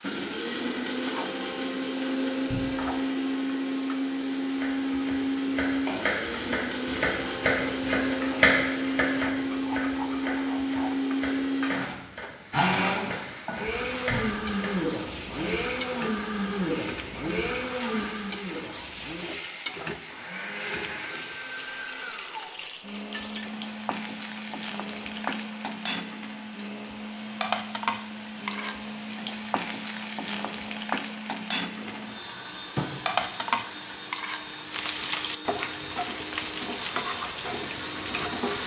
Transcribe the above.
(no speech)